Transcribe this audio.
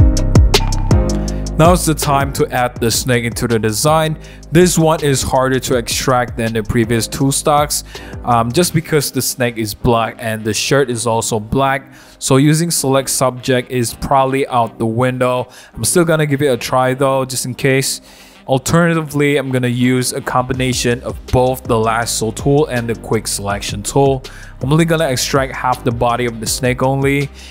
Now is the time to add the snake into the design. This one is harder to extract than the previous two stocks, just because the snake is black and the shirt is also black. So using select subject is probably out the window. I'm still gonna give it a try though, just in case. Alternatively, I'm gonna use a combination of both the lasso tool and the quick selection tool. I'm only gonna extract half the body of the snake only,